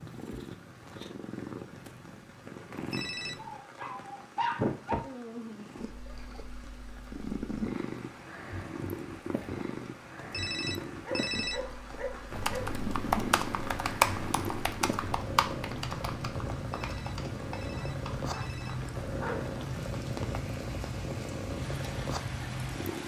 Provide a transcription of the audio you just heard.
(no speech)